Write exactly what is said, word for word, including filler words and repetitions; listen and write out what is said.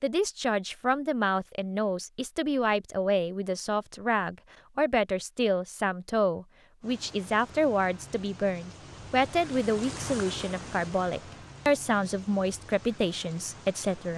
The discharge from the mouth and nose is to be wiped away with a soft rag, or better still, some tow, which is afterwards to be burned, wetted with a weak solution of carbolic. There are sounds of moist crepitations, et cetera.